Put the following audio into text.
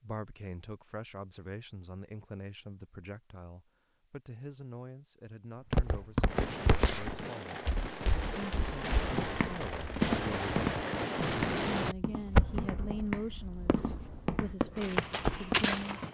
Barbicane took fresh observations on the inclination of the projectile, but to his annoyance it had not turned over sufficiently for its fall. It seemed to take an hour to be released. And again he had lain motionless, with his face to the ceiling.